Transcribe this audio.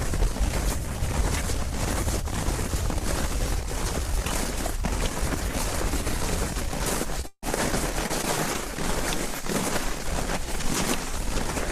(no speech)